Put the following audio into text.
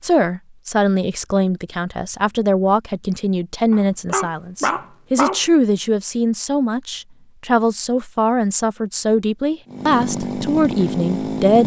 "Sir," suddenly exclaimed the Countess, after their walk had continued 10 minutes in silence, "is it true that you have seen so much, traveled so far and suffered so deeply?" At last, toward evening, dead